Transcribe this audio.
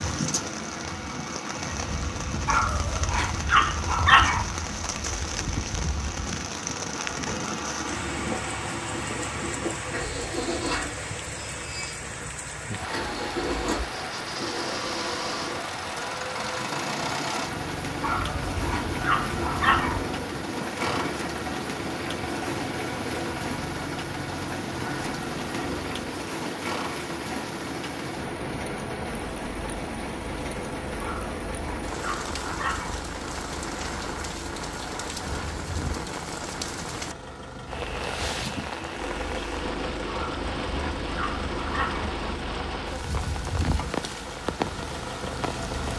(no speech)